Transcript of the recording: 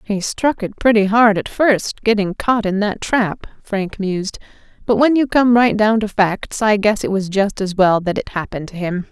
"He struck it pretty hard at first, getting caught in that trap," Frank mused. "But when you come right down to facts, I guess it was just as well that it happened to him.